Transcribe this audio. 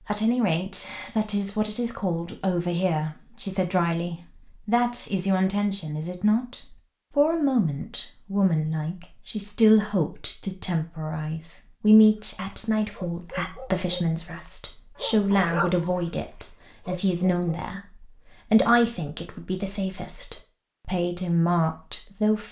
"At any rate, that is what it is called over here," she said dryly. "That is your intention, is it not?" For a moment, woman-like, she still hoped to temporize. "We meet at nightfall at the Fisherman's Rest. Chauvelin would avoid it, as he is known there, and I think it would be the safest." Peyton marked, though